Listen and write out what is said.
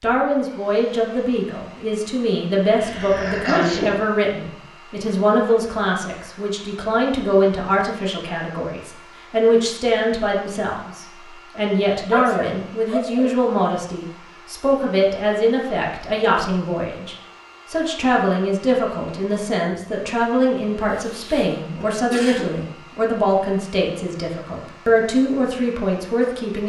Darwin's Voyage of the Beagle is, to me, the best book of the kind ever written. It is one of those classics which decline to go into artificial categories, and which stand by themselves. And yet Darwin, with his usual modesty, spoke of it as in effect a yachting voyage. Such travelling is difficult in the sense that travelling in parts of Spain, or southern Italy, or the Balkan states is difficult. There are 2 or 3 points worth keeping